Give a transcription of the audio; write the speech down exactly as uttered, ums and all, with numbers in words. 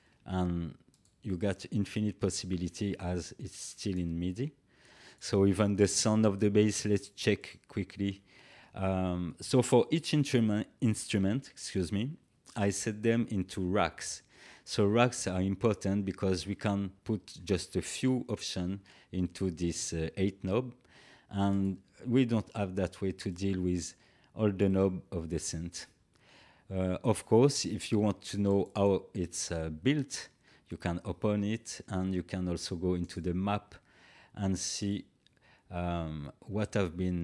and you got infinite possibility as it's still in MIDI. So even the sound of the bass, let's check quickly. Um, so for each instrument, instrument, excuse me, I set them into racks. So racks are important because we can put just a few options into this uh, eight knob, and we don't have that way to deal with all the knobs of the synth. Uh, of course, if you want to know how it's uh, built, you can open it, and you can also go into the map and see um, what have been